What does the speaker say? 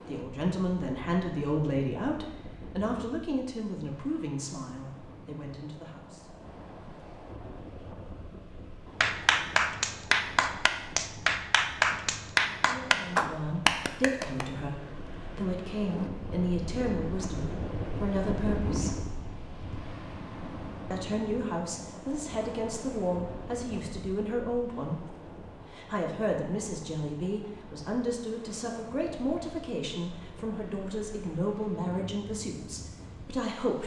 The old gentleman then handed the old lady out, and after looking at him with an approving smile, they went into the house. One did come to her, though it came in the eternal wisdom for another purpose. At her new house, with his head against the wall, as he used to do in her old one. I have heard that Mrs. Jellyby was understood to suffer great mortification from her daughter's ignoble marriage and pursuits, but I hope